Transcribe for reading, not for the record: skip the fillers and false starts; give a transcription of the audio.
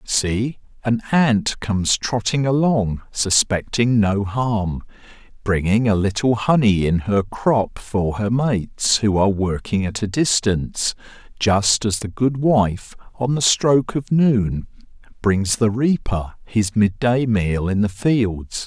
See, an ant comes trotting along, suspecting no harm, bringing a little honey in her crop for her mates who are working at a distance, just as the good wife, on the stroke of noon, brings the reaper his midday meal in the fields.